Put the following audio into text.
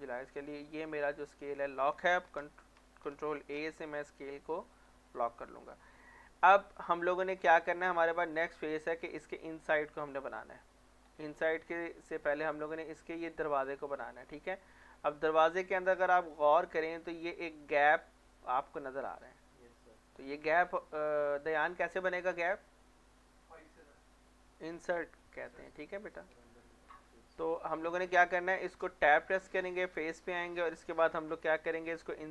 इसके लिए ये मेरा जो स्केल है लॉक है, कंट्रोल A से मैं स्केल को लॉक कर लूँगा। अब हम लोगों ने क्या करना है, हमारे पास नेक्स्ट फेस है कि इसके इनसाइड को हमने बनाना है। इनसाइड के से पहले हम लोगों ने इसके ये दरवाजे को बनाना है, ठीक है। अब दरवाजे के अंदर अगर आप गौर करें तो ये एक गैप आपको नज़र आ रहा है। तो ये गैप दयान कैसे बनेगा, गैप इंसर्ट कहते हैं, ठीक है बेटा। तो हम लोगों ने क्या करना है, इसको टैब प्रेस करेंगे, फेस पे आएंगे और इसके बाद हम लोग क्या करेंगे, इसको